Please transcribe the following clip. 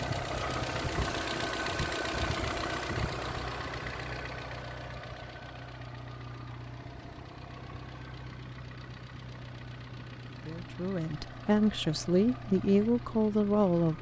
Truant. Anxiously, the eagle called the roll of